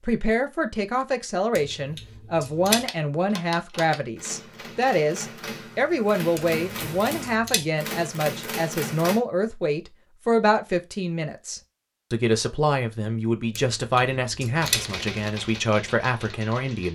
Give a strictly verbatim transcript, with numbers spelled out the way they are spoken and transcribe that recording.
Prepare for takeoff acceleration of one and one half gravities. That is, everyone will weigh one half again as much as his normal Earth weight for about fifteen minutes. To get a supply of them, you would be justified in asking half as much again as we charge for African or Indian